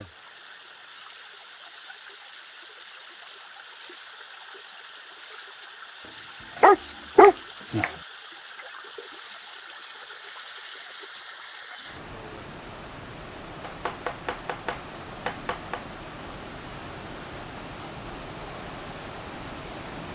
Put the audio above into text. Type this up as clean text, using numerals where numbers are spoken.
(no speech)